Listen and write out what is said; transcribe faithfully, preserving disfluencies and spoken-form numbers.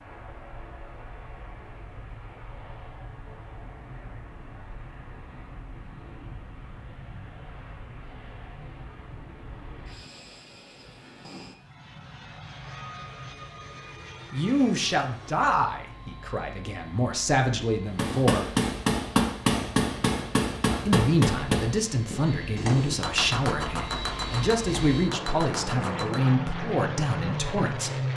You shall die, he cried again, more savagely than before. In the meantime, the distant thunder gave notice of a shower ahead, and just as we reached Polly's tavern, the rain poured down in torrents.